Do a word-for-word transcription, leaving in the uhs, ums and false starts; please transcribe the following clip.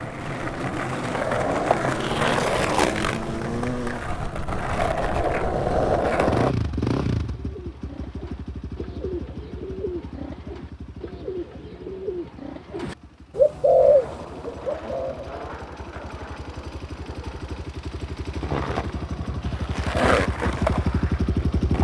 (no speech)